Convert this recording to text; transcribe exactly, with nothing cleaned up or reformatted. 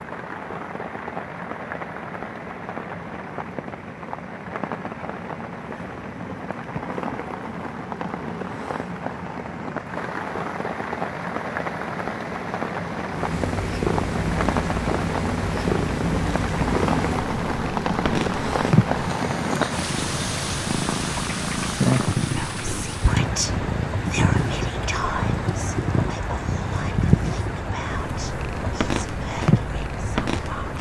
(no speech)